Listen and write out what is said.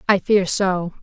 I fear so.